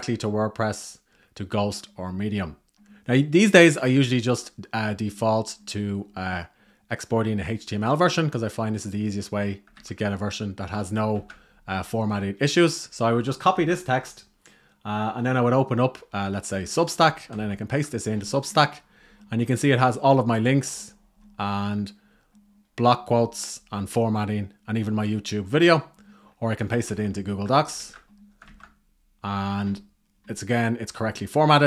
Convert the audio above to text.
to WordPress, to Ghost or Medium. Now these days I usually just default to exporting a HTML version because I find this is the easiest way to get a version that has no formatting issues. So I would just copy this text and then I would open up, let's say Substack, and then I can paste this into Substack, and you can see it has all of my links and block quotes and formatting and even my YouTube video, or I can paste it into Google Docs and it's correctly formatted.